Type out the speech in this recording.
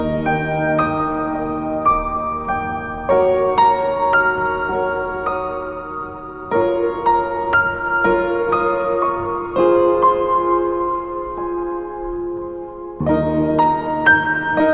(no speech)